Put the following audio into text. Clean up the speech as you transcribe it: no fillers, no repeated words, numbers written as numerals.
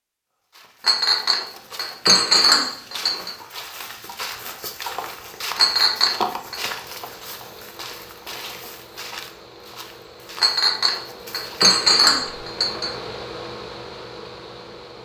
(no speech)